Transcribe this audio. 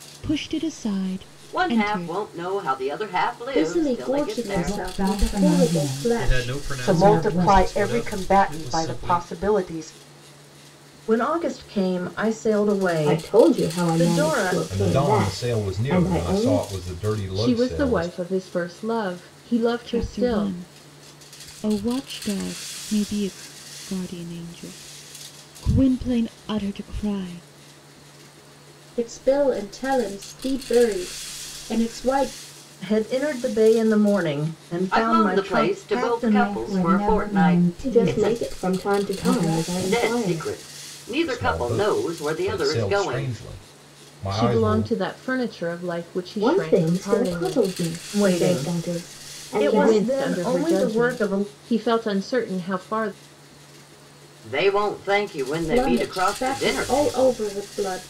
pushed it aside. One half won't know how the other half lives till they get there. To multiply every combatant by the possibilities. When August came, I sailed away. I told you how I managed to obtain that. Dawn, the sail was near when I saw it was the dirty lug sail. She was the wife of his first love. He loved her still. A watchdog may be a guardian angel. Gwynplaine uttered a cry. Its bill and talons deep buried, and its white had entered the bay in the morning and found my place to both couples for a fortnight. Just make it from time to time as I inquire. Secret. Neither couple knows where the other is going. She belonged to that furniture of life which he shrank from parting with. Waiting. It was then only the work of a... He felt uncertain how far... They won't thank you when they meet across the dinner table. All over with blood.